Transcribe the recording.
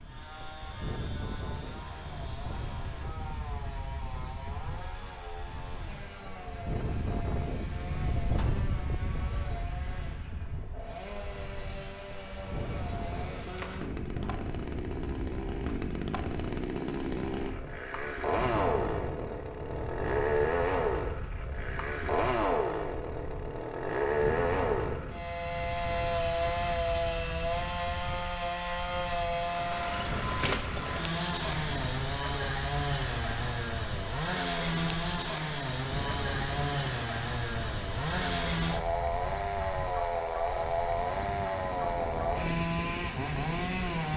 (no speech)